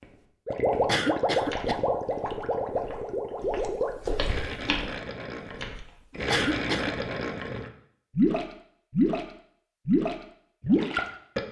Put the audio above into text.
(no speech)